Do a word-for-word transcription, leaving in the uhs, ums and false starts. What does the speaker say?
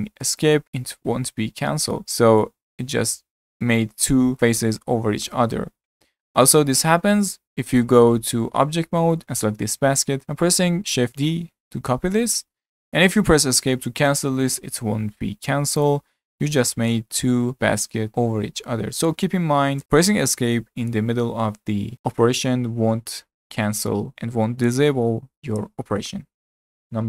escape, it won't be cancelled. So it just made two faces over each other. Also, this happens if you go to object mode and select this basket and pressing Shift D to copy this. And if you press escape to cancel this, it won't be cancelled. You just made two baskets over each other. So keep in mind, pressing escape in the middle of the operation won't cancel and won't disable your operation. Number